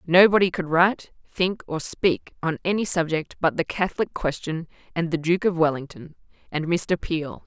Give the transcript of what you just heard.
Nobody could write, think or speak on any subject but the Catholic question and the Duke of Wellington and Mr. Peel.